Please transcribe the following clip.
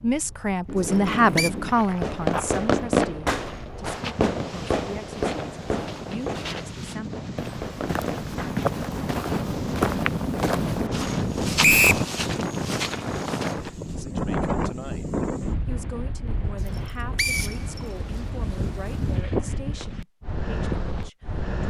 Miss Cramp was in the habit of calling upon some trustee to speak with the exercises of youth in its assembly. Since may come tonight. He was going to meet more than half the grade school informally right there at the station. Paige Coach